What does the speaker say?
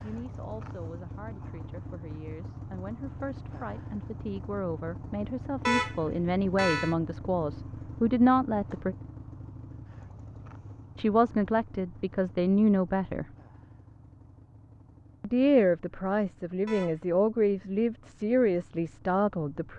Eunice also was a hardy creature for her years, and when her first fright and fatigue were over, made herself useful in many ways among the squaws, who did not let she was neglected because they knew no better. The idea of the price of living as the Orgreaves lived seriously startled the